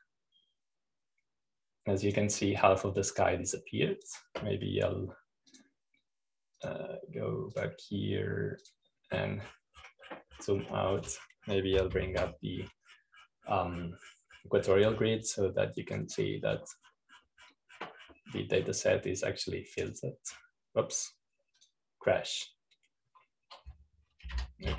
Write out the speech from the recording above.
As you can see, half of the sky disappeared. Maybe I'll go back here and zoom out. Maybe I'll bring up the equatorial grid so that you can see that the data set is actually filtered. Oops, crash.